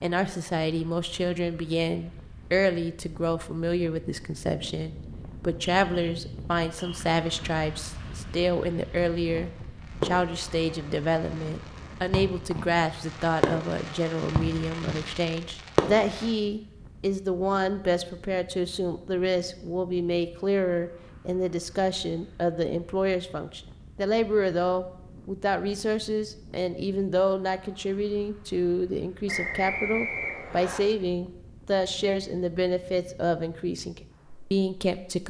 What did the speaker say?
In our society, most children begin early to grow familiar with this conception, but travelers find some savage tribes still in the earlier, childish stage of development, unable to grasp the thought of a general medium of exchange. That he is the one best prepared to assume the risk will be made clearer in the discussion of the employer's function. The laborer, though, without resources, and even though not contributing to the increase of capital by saving, thus shares in the benefits of increasing, being kept to